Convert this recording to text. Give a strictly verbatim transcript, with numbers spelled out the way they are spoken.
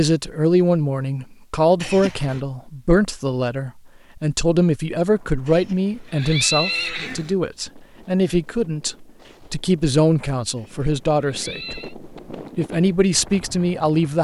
visit early one morning, called for a candle, burnt the letter, and told him if he ever could write me and himself, to do it, and if he couldn't, to keep his own counsel for his daughter's sake. If anybody speaks to me, I'll leave the